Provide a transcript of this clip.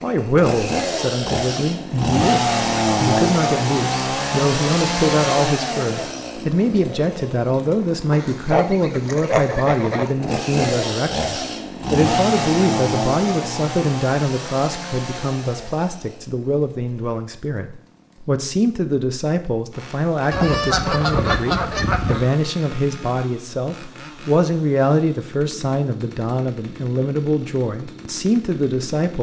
I will, said Uncle Wiggily, and he did. He could not get loose, though he almost pulled out all his fur. It may be objected that although this might be credible of the glorified body of even the human resurrection, it is hard to believe that the body which suffered and died on the cross could become thus plastic to the will of the indwelling spirit. What seemed to the disciples the final agony of disappointment and grief, the vanishing of his body itself, was in reality the first sign of the dawn of an illimitable joy. It seemed to the disciples